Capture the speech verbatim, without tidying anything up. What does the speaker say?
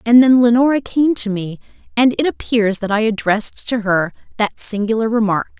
And then Lenora came to me, and it appears that I addressed to her that singular remark.